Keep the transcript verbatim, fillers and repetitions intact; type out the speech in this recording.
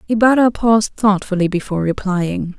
Ibarra paused thoughtfully before replying.